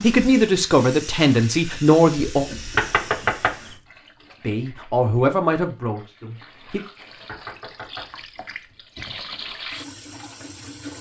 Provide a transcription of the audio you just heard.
He could neither discover the tendency nor the B, or whoever might have broached them.